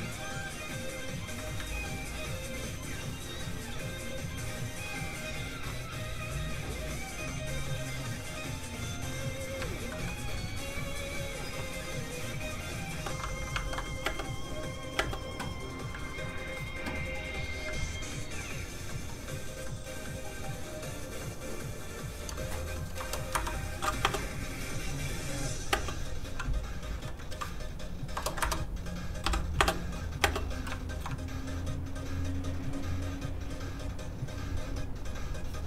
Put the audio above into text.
(no speech)